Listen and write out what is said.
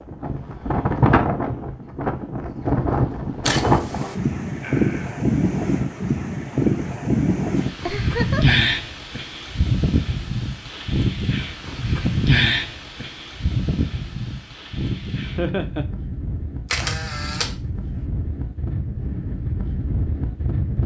(no speech)